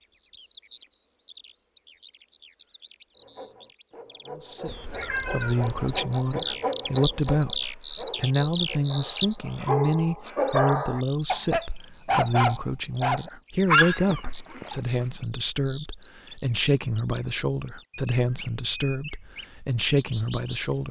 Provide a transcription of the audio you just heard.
Sick of the encroaching water, he looked about, and now the thing was sinking, and Minnie heard the low sip of the encroaching water. "Here, wake up," said Hansen, disturbed, and shaking her by the shoulder.